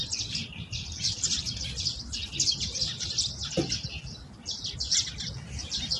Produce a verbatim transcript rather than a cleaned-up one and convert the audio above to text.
(no speech)